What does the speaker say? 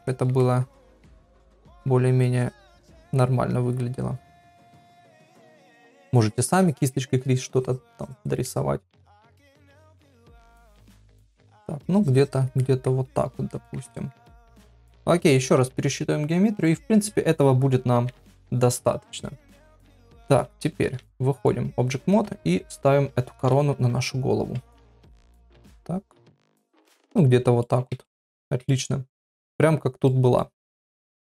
это было более-менее нормально выглядело. Можете сами кисточкой Крис что-то там дорисовать. Так, ну где-то вот так вот, допустим. Окей, еще раз пересчитываем геометрию, и в принципе этого будет нам достаточно. Так, теперь выходим в Object Mode и ставим эту корону на нашу голову. Так, ну где-то вот так вот. Отлично. Прям как тут была.